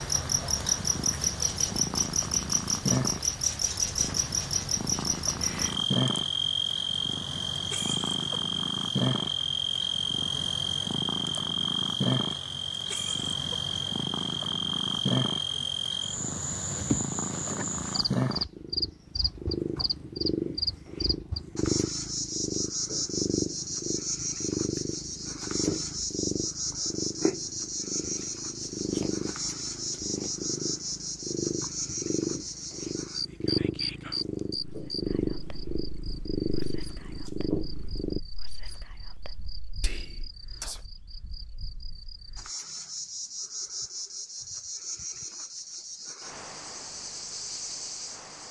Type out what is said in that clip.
(no speech)